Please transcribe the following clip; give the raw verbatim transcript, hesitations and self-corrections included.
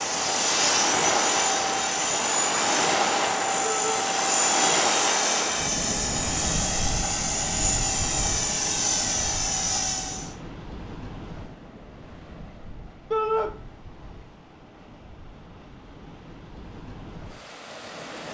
(no speech)